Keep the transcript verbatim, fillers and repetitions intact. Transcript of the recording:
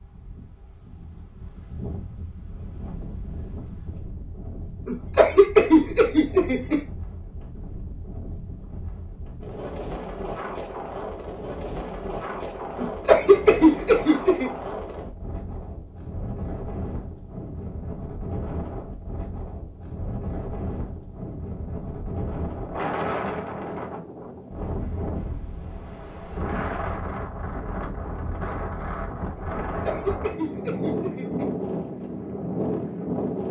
(no speech)